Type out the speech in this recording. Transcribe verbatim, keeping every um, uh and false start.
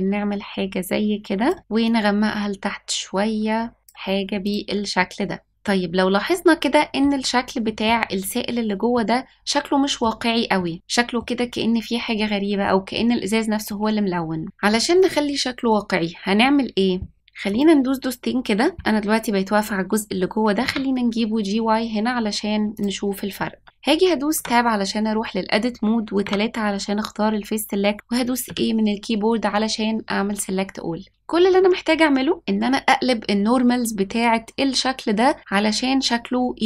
نعمل حاجة زي كده ونغمقها لتحت شوية، حاجة بالشكل ده. طيب لو لاحظنا كده ان الشكل بتاع السائل اللي جوه ده شكله مش واقعي قوي، شكله كده كأن في حاجة غريبة او كأن الازاز نفسه هو اللي ملون. علشان نخلي شكله واقعي هنعمل ايه؟ خلينا ندوس دوستين كده. انا دلوقتي بقيت واقفة على الجزء اللي جوه ده، خلينا نجيبه جي واي هنا علشان نشوف الفرق. هاجي هدوس تاب علشان اروح للاديت مود، وتلاتة علشان اختار الفيس سيلكت، وهدوس ايه من الكيبورد علشان اعمل سيلكت اول. كل اللي انا محتاجه اعمله ان انا اقلب النورمالز بتاعه الشكل ده علشان شكله